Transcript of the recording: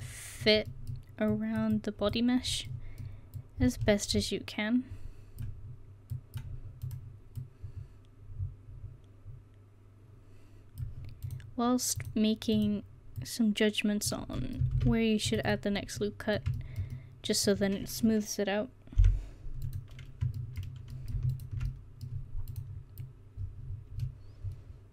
fit around the body mesh as best as you can. Whilst making some judgments on where you should add the next loop cut, just so then it smooths it out.